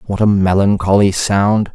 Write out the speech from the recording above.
What a melancholy sound!